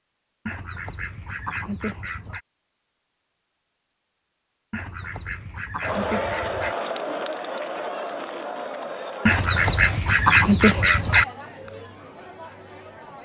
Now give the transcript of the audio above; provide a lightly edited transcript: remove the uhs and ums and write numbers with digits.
Okay. Okay.